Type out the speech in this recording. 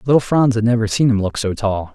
Little Franz had never seen him look so tall.